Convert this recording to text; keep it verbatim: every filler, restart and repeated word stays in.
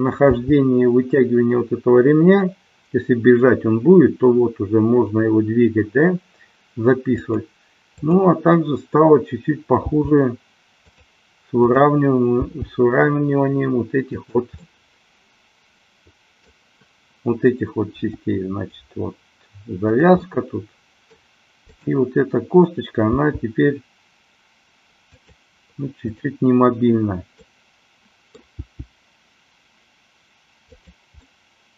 нахождение и вытягивание вот этого ремня, если бежать он будет, то вот уже можно его двигать, да, записывать. Ну а также стало чуть-чуть похуже с выравниванием, с выравниванием вот этих вот вот этих вот частей. Значит, вот завязка тут. И вот эта косточка, она теперь ну, чуть-чуть не мобильна.